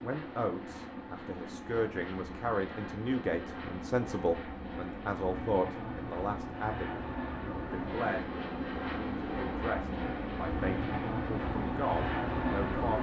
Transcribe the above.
When Oates, after his scourging, was carried into Newgate insensible, and, as all thought, in the last agony, to have been bled, and to have been dressed by fate, who from God, no cloth